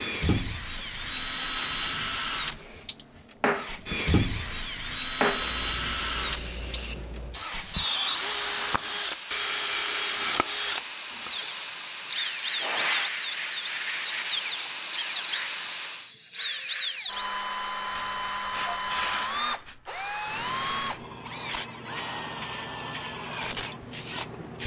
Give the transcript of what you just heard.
(no speech)